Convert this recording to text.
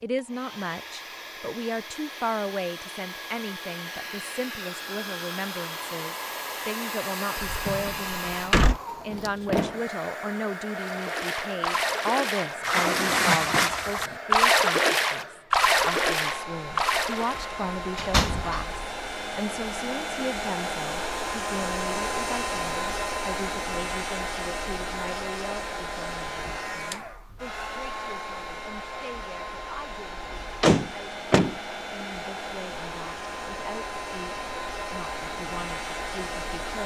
It is not much, but we are too far away to send anything but the simplest little remembrances, things that will not be spoiled in the mail, and on which little or no duty needs to be paid. All this Barnaby saw with his first clear consciousness after his swoon. He watched Barnaby fill his glass, and so soon as he had done so, he began immediately by saying, "I do suppose you think you were treated mightily well before my time. Go straight to your father and stay there, for I did it." And in this way and that, without speech, not that he wanted to speak if he could,